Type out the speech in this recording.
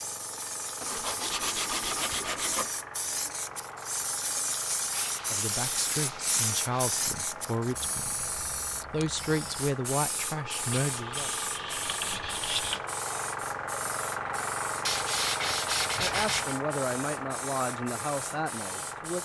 of the back streets in Charleston or Richmond. Those streets where the white trash merges up. I asked them whether I might not lodge in the house that night.